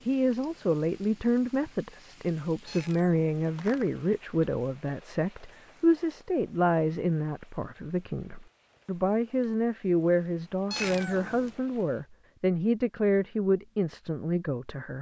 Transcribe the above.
He is also lately turned Methodist, in hopes of marrying a very rich widow of that sect, whose estate lies in that part of the kingdom. By his nephew where his daughter and her husband were, then he declared he would instantly go to her.